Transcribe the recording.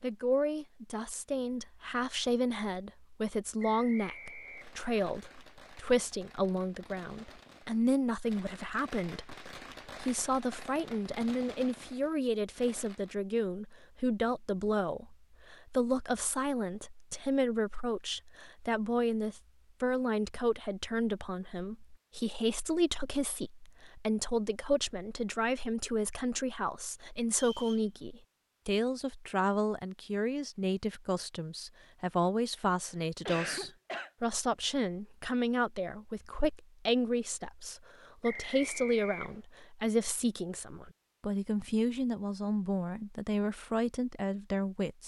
The gory, dust-stained, half-shaven head, with its long neck, trailed, twisting along the ground. And then nothing would have happened. He saw the frightened and then infuriated face of the dragoon who dealt the blow. The look of silent, timid reproach that boy in the fur-lined coat had turned upon him. He hastily took his seat and told the coachman to drive him to his country house in Sokolniki. Tales of travel and curious native customs have always fascinated us. Rostopchin, coming out there with quick, angry steps, looked hastily around, as if seeking someone. But the confusion that was on board, that they were frightened out of their wits,